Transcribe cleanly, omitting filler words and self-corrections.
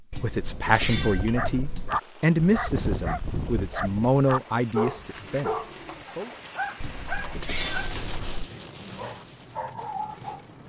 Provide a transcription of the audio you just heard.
with its passion for unity, and mysticism with its mono-ideistic bent.